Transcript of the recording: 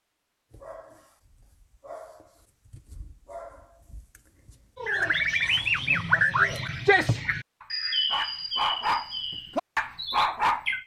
Jess!